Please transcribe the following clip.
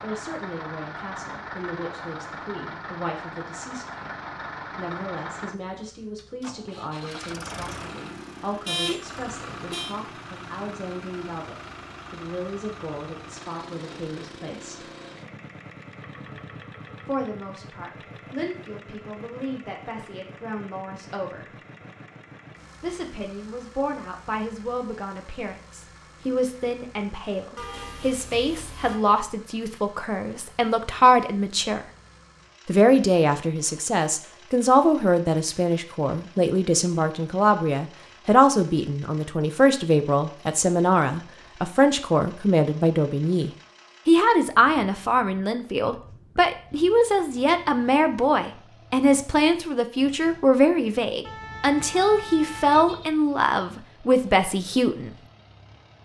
There is certainly a royal castle, in the which lives the Queen, the wife of the deceased King. Nevertheless, His Majesty was pleased to give audience in this hostelry, all covered expressly with cloth of Alexandrine velvet, with lilies of gold at the spot where the King was placed. For the most part, Linfield people believed that Bessie had thrown Lawrence over. This opinion was borne out by his woebegone appearance. He was thin and pale. His face had lost its youthful curves and looked hard and mature. The very day after his success, Gonzalo heard that a Spanish corps, lately disembarked in Calabria, had also beaten, on the 21st of April, at Seminara, a French corps commanded by d'Aubigny. He had his eye on a farm in Linfield, but he was as yet a mere boy, and his plans for the future were very vague, until he fell in love with Bessie Houghton.